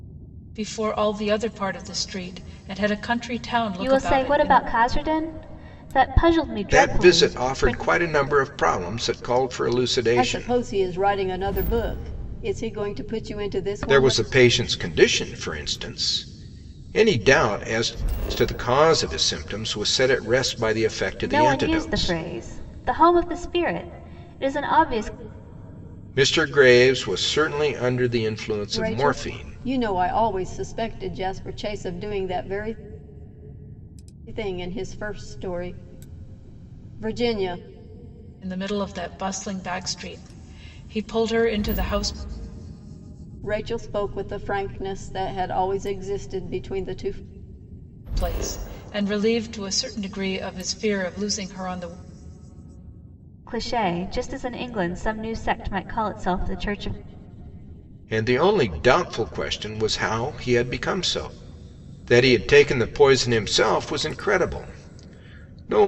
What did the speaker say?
before all the other part of the street, and had a country town look about it. You will say, what about Khazad-dûm? That puzzled me dreadfully. That visit offered quite a number of problems that called for elucidation. I suppose he is writing another book. Is he going to put you into this one? There was the patient's condition, for instance. Any doubt as to the cause of his symptoms was set at rest by the effect of the antidotes. No one used the phrase, the home of the spirit. It is an obvious... Mr. Graves was certainly under the influence of morphine. You know I always suspected Jasper Chase of doing that very thing in his first story. Virginia. In the middle of that bustling back street, he pulled her into the house. Rachel spoke with the frankness that had always existed between the two places, and relieved to a certain degree of his fear of losing her on the cliché, just as in England some new sect might call itself the Church of... And the only doubtful question was how he had become so. That he had taken the poison himself was incredible. No